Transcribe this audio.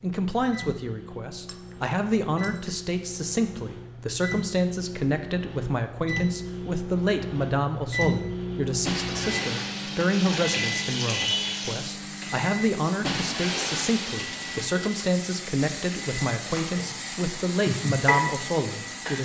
In compliance with your request, I have the honor to state succinctly the circumstances connected with my acquaintance with the late Madame Ossoli, your deceased sister, during her residence in Rome. I have the honor to state succinctly the circumstances connected with my acquaintance with the late Madame Ossoli, your